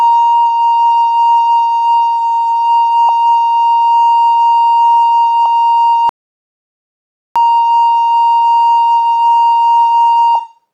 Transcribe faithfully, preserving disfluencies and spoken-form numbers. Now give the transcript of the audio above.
(no speech)